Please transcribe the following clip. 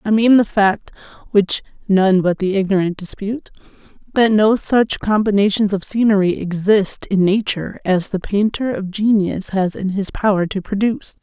I mean the fact, which none but the ignorant dispute, that no such combinations of scenery exist in nature as the painter of genius has in his power to produce.